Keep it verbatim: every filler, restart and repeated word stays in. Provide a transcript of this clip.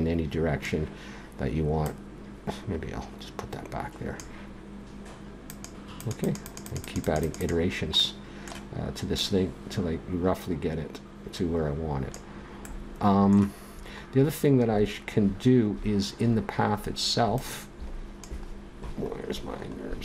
in any direction that you want. Maybe I'll just put that back there. Okay, and keep adding iterations uh, to this thing until I roughly get it to where I want it. Um, the other thing that I can do is in the path itself. Where's my nerves?